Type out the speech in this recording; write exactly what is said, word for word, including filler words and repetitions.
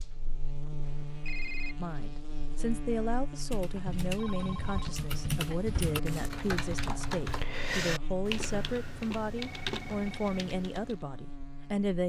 mind, since they allow the soul to have no remaining consciousness of what it did in that pre-existent state, either wholly separate from body or informing any other body. And if they